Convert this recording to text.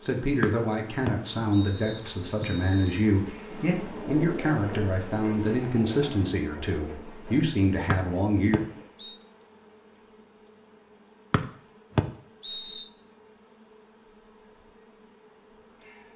Said Peter, though I cannot sound the depths of such a man as you, yet in your character I found an inconsistency or two. You seem to have long years.